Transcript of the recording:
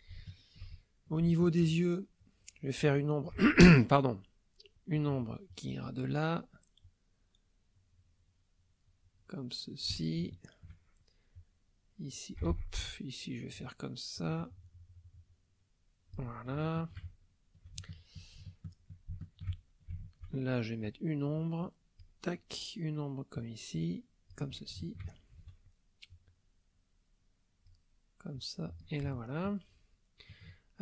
Au niveau des yeux, je vais faire une ombre, pardon, une ombre qui ira de là, comme ceci. Ici, hop, ici je vais faire comme ça. Voilà. Là, je vais mettre une ombre. Tac, une ombre comme ici, comme ceci. Comme ça, et là voilà.